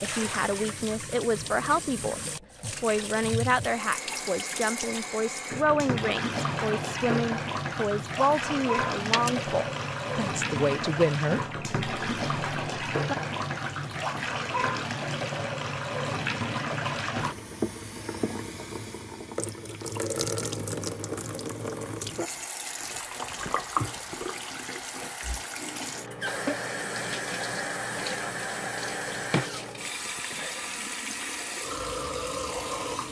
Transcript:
If he had a weakness, it was for healthy boys. Boys running without their hats, boys jumping, boys throwing rings, boys swimming, boys vaulting with a long pole. That's the way to win her.